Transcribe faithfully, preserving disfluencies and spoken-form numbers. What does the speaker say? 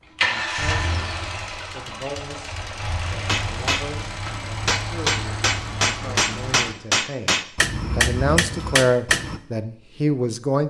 Got the buttons, got the lever, to hang. But announced to Claire that he was going